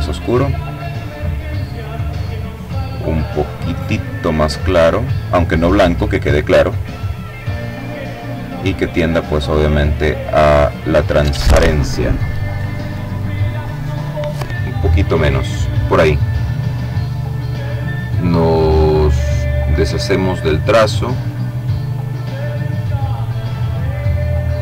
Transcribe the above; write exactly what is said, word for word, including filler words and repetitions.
oscuro, un poquitito más claro, aunque no blanco, que quede claro, y que tienda pues obviamente a la transparencia, un poquito menos, por ahí. Nos deshacemos del trazo